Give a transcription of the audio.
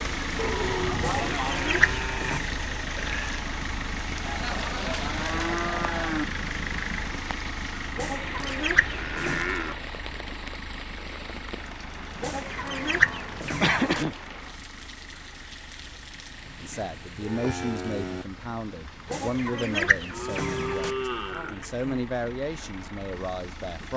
It's said that the emotions may be compounded, one with another in so many ways, and so many variations may arise therefrom.